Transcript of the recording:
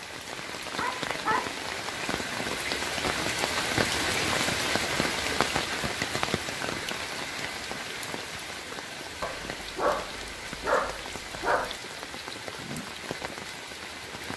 (no speech)